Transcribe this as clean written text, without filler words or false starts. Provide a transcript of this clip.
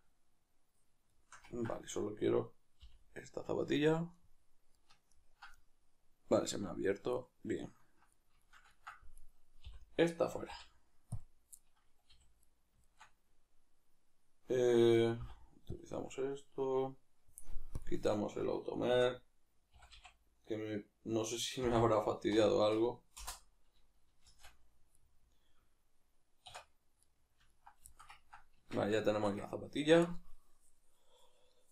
Vale, solo quiero esta zapatilla. Vale, se me ha abierto. Bien. Esta fuera. Utilizamos esto. Quitamos el automer. Que no sé si me habrá fastidiado algo. Vale, ya tenemos la zapatilla.